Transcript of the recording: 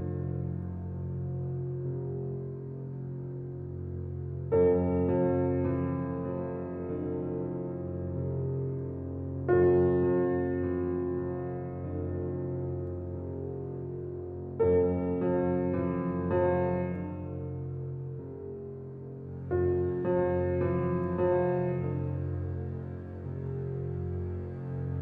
(no speech)